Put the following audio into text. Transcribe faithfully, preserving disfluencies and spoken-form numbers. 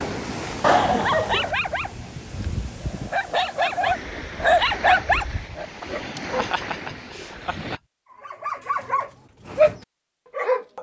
(no speech)